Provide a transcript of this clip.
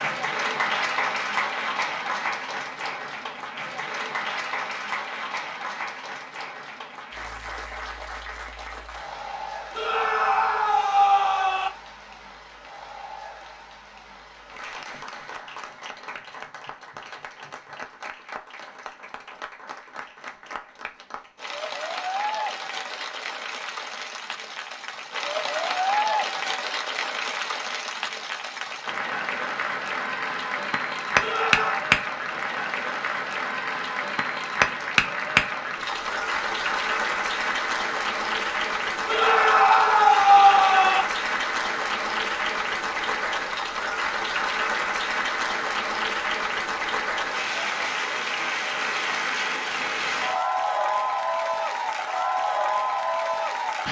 (no speech)